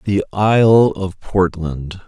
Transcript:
The Isle of Portland.